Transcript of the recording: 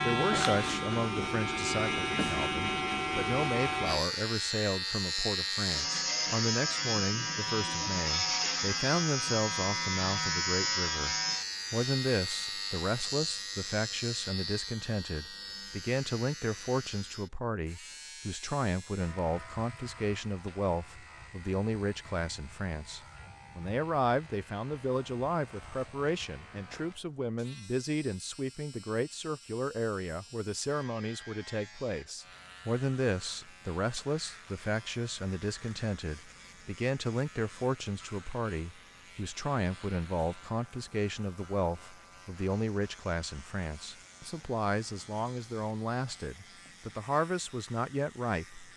There were such among the French disciples of Calvin, but no Mayflower ever sailed from a port of France. On the next morning, the 1st of May, they found themselves off the mouth of a great river. More than this, the restless, the factious, and the discontented began to link their fortunes to a party whose triumph would involve confiscation of the wealth of the only rich class in France. When they arrived, they found the village alive with preparation, and troops of women busied in sweeping the great circular area where the ceremonies were to take place. More than this, the restless, the factious, and the discontented began to link their fortunes to a party whose triumph would involve confiscation of the wealth of the only rich class in France. Supplies as long as their own lasted, but the harvest was not yet ripe,